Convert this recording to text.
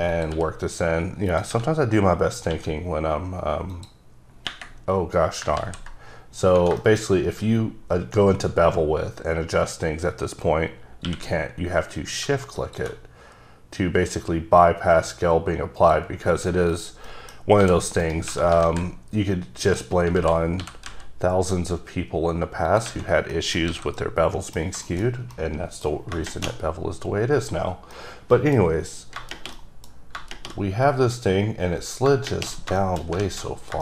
and work this in. You know, sometimes I do my best thinking when I'm, oh gosh darn. So basically, if you go into bevel width and adjust things at this point, you can't. You have to shift click it to basically bypass scale being applied, because it is one of those things. You could just blame it on thousands of people in the past who had issues with their bevels being skewed, and that's the reason that bevel is the way it is now. But anyways, we have this thing and it slid just down way so far.